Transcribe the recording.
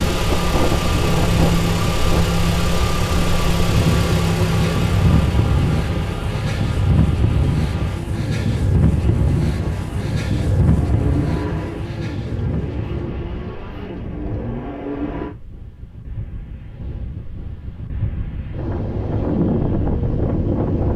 (no speech)